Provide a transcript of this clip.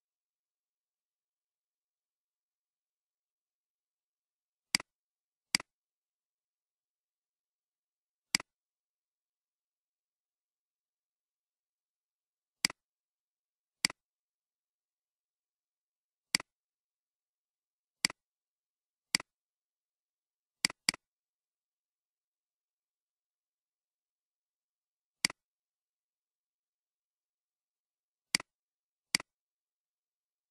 (no speech)